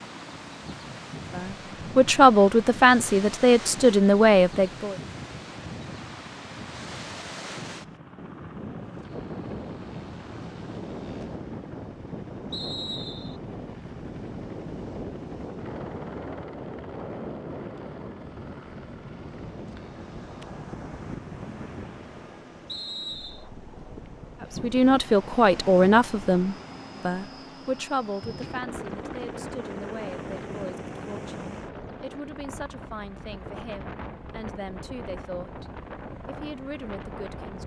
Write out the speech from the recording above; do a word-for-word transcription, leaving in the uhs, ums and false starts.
were troubled with the fancy that they had stood in the way of their boy. We do not feel quite or enough of them, but were troubled with the fancy that they had stood in the way of their boy's good fortune. It would have been such a fine thing for him, and them too, they thought, if he had ridden with the good king's